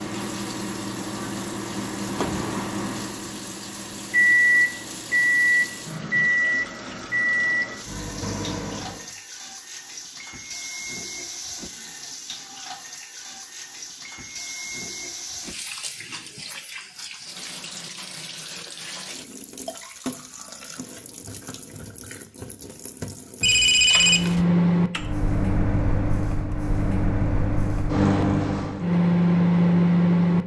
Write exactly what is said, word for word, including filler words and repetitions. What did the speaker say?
(no speech)